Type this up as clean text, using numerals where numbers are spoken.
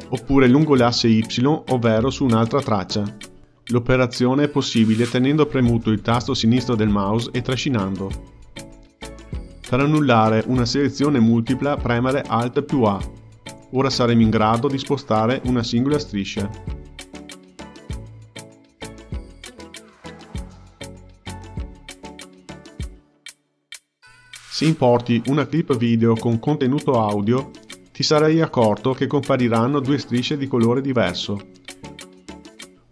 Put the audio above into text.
oppure lungo l'asse Y, ovvero su un'altra traccia. L'operazione è possibile tenendo premuto il tasto sinistro del mouse e trascinando. Per annullare una selezione multipla premere Alt più A. Ora saremo in grado di spostare una singola striscia. Se importi una clip video con contenuto audio, ti sarai accorto che compariranno due strisce di colore diverso.